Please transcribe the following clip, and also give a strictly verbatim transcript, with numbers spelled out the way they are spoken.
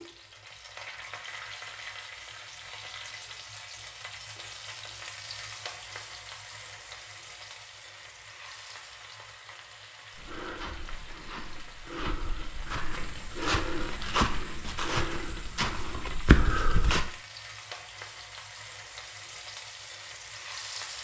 (no speech)